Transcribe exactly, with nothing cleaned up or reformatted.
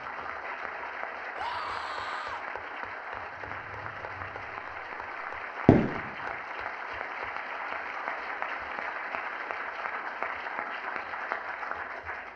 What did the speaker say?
(no speech)